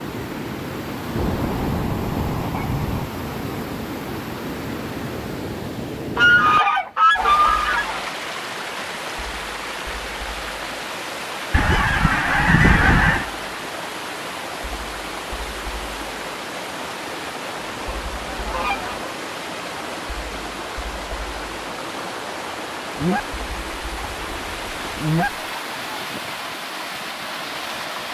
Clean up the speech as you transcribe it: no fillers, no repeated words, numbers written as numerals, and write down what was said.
Yeah.